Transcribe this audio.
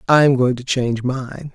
I'm going to change mine.